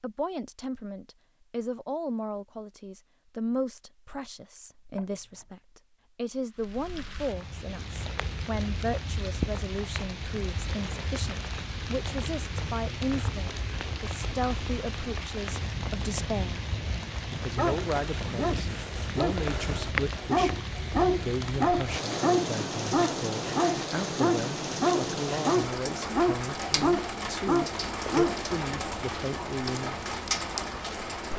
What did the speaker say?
A buoyant temperament is of all moral qualities the most precious in this respect. It is the one force in us, when virtuous resolution proves insufficient, which resists by instinct the stealthy approaches of despair. As the old rag of fantasy, your nature split tissue, gave the impression of a gentleman before, after then, like a law in a race upon which you, too, looked beneath the playful luminance.